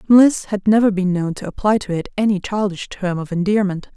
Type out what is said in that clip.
Mliss had never been known to apply to it any childish term of endearment.